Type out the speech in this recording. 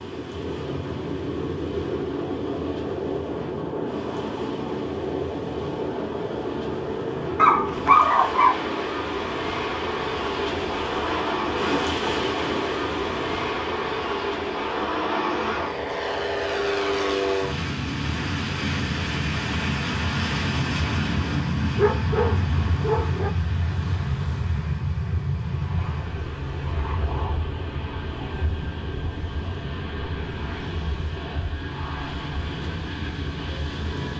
(no speech)